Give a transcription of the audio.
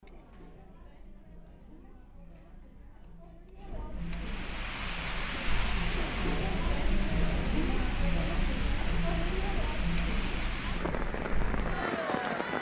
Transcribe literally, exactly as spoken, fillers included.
(no speech)